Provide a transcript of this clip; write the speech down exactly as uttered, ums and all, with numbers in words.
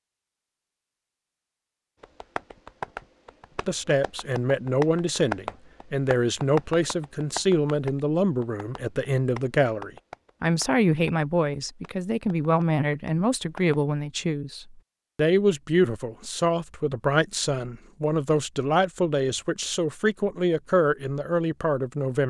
The steps and met no one descending, and there is no place of concealment in the lumber room at the end of the gallery. I'm sorry you hate my boys, because they can be well-mannered and most agreeable when they choose. The day was beautiful, soft with a bright sun, one of those delightful days which so frequently occur in the early part of November.